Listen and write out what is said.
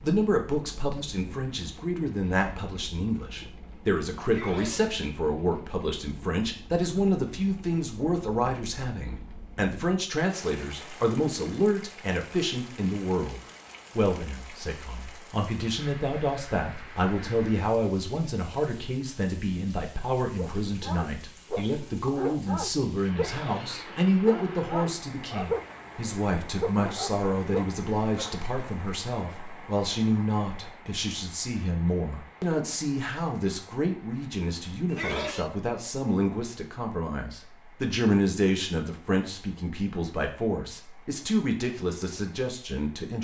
The number of books published in French is greater than that published in English. There is a critical reception for a work published in French that is one of the few things worth a writer's having. And French translators are the most alert and efficient in the world. Well then, said Conall, on condition that thou dost that, I will tell thee how I was once in a harder case than to be in thy power in prison tonight. He left the gold and silver in his house, and he went with the horse to the king. His wife took much sorrow that he was obliged to part from herself, while she knew not if she should see him more. I do not see how this great region is to unify itself without some linguistic compromise. The Germanization of the French-speaking peoples by force is too ridiculous a suggestion to